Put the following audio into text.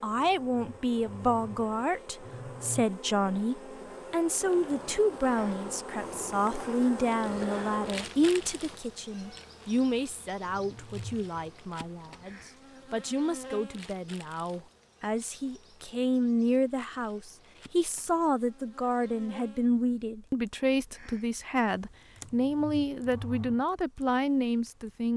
"I won't be a boggart," said Johnny. And so the two brownies crept softly down the ladder into the kitchen. "You may set out what you like, my lads, but you must go to bed now." As he came near the house, he saw that the garden had been weeded. "Be traced to this head, namely that we do not apply names to things